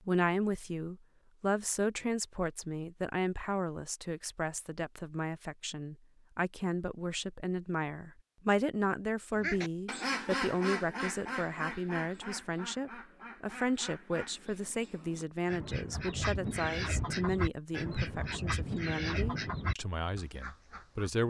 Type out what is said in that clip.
When I am with you, love so transports me that I am powerless to express the depth of my affection. I can but worship and admire. Might it not therefore be that the only requisite for a happy marriage was friendship? A friendship which, for the sake of these advantages, would shut its eyes to many of the imperfections of humanity? To my eyes again. But as there